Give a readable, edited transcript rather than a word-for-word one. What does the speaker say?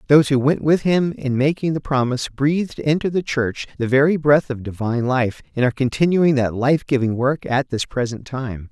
Those who went with him in making the promise breathed into the church the very breath of divine life and are continuing that life-giving work at this present time.